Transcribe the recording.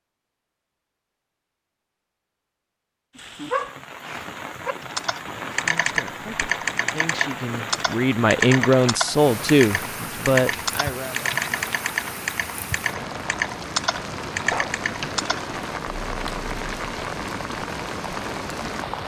I think she can read my ingrown soul too, but I rather.